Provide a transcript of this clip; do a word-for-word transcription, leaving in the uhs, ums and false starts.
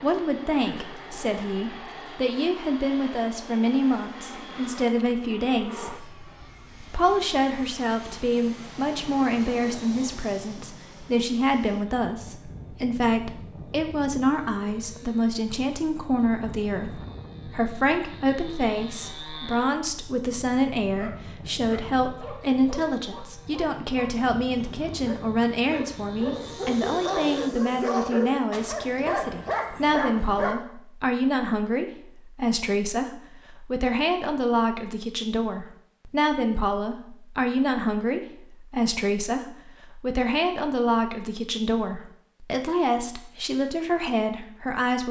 "One would think," said he, "that you had been with us for many months, instead of a few days." Paula showed herself to be much more embarrassed in his presence than she had been with us. In fact, it was in our eyes the most enchanting corner of the earth. Her frank, open face, bronzed with the sun and air, showed health and intelligence. "You don't care to help me in the kitchen or run errands for me, and the only thing the matter with you now is curiosity. Now then, Paula, are you not hungry?" asked Teresa, with her hand on the lock of the kitchen door. "Now then, Paula, are you not hungry?" asked Teresa, with her hand on the lock of the kitchen door. At last she lifted her head, her eyes were